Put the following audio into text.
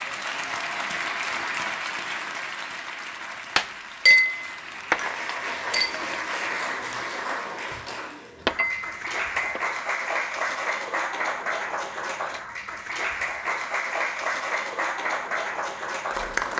(no speech)